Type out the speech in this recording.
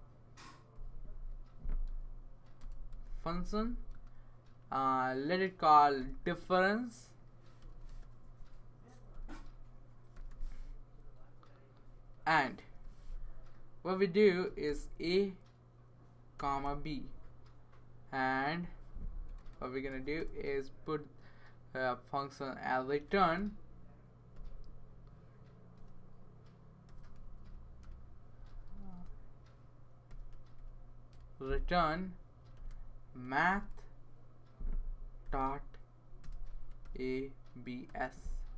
function. Let it call difference. And what we do is a comma b, and what we're gonna do is put function as return math dot abs.